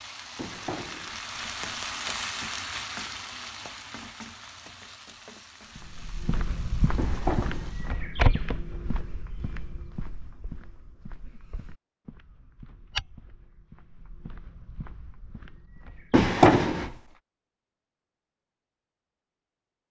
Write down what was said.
(no speech)